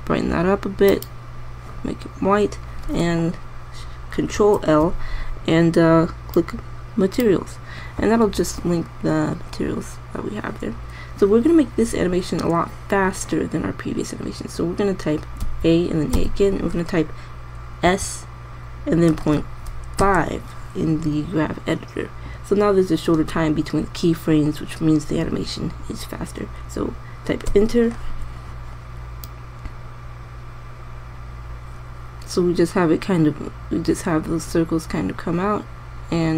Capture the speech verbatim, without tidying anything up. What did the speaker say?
Brighten that up a bit, make it white, and Control L, and uh, click materials, and that'll just link the materials that we have there. So we're going to make this animation a lot faster than our previous animation. So we're going to type A and then A again, and we're going to type S and then zero point five in the graph editor. So now there's a shorter time between keyframes, which means the animation is faster. So type enter. So we just have it kind of, we just have those circles kind of come out, and